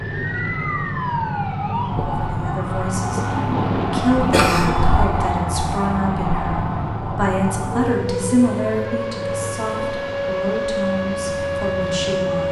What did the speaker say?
The voices killed the part that had sprung up in her by its utter dissimilarity to the soft, low tones for which she longed.